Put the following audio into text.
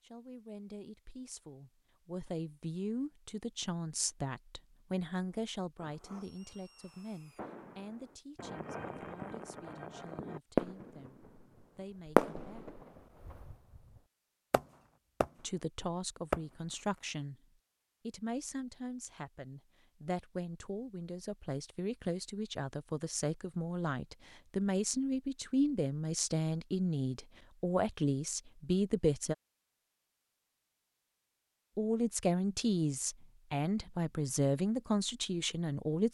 Shall we render it peaceful, with a view to the chance that, when hunger shall brighten the intellect of men, and the teachings of hard experience shall have tamed them, they may come back to the task of reconstruction. It may sometimes happen that when tall windows are placed very close to each other for the sake of more light, the masonry between them may stand in need, or at least be the better all its guarantees, and by preserving the Constitution and all its